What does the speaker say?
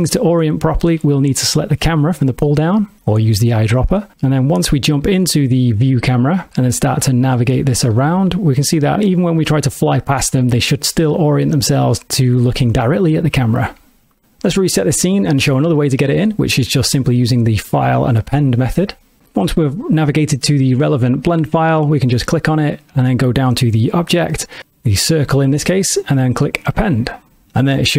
To orient properly, we'll need to select the camera from the pull down or use the eyedropper. And then once we jump into the view camera and then start to navigate this around, we can see that even when we try to fly past them, they should still orient themselves to looking directly at the camera. Let's reset the scene and show another way to get it in, which is just simply using the file and append method. Once we've navigated to the relevant blend file, we can just click on it and then go down to the object, the circle in this case, and then click append. And then it should